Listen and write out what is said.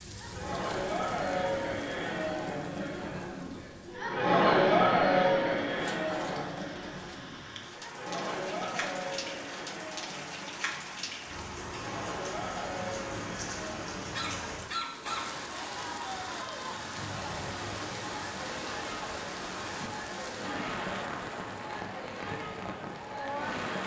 (no speech)